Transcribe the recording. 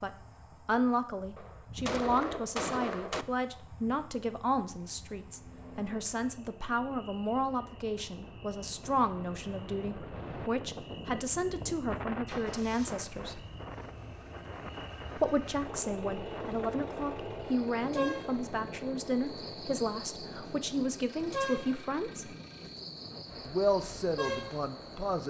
But, unluckily, she belonged to a society pledged not to give alms in the streets, and her sense of the power of a moral obligation was a strong notion of duty, which had descended to her from her Puritan ancestors. What would Jack say when, at 11 o'clock, he ran in from his bachelor's dinner, his last, which he was giving to a few friends? Well settled upon positive